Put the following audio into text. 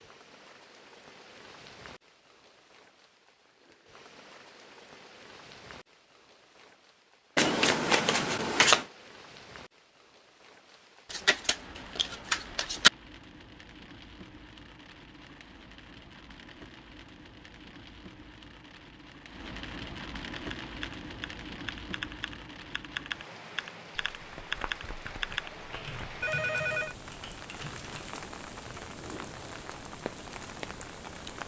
(no speech)